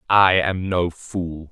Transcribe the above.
I am no fool.